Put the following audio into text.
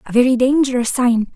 A very dangerous sign.